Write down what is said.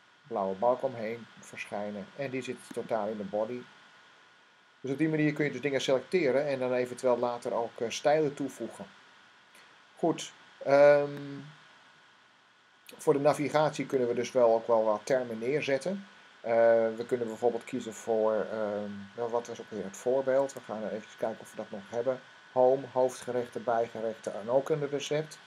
blauwe balk omheen verschijnen. En die zit totaal in de body. Dus op die manier kun je dus dingen selecteren en dan eventueel later ook stijlen toevoegen. Goed. Voor de navigatie kunnen we dus ook wel wat termen neerzetten. We kunnen bijvoorbeeld kiezen voor, wat was ook weer het voorbeeld. We gaan even kijken of we dat nog hebben. Home, hoofdgerechten, bijgerechten en ook een recept.